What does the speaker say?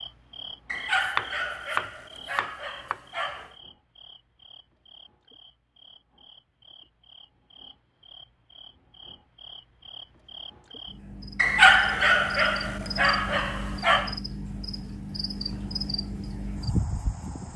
(no speech)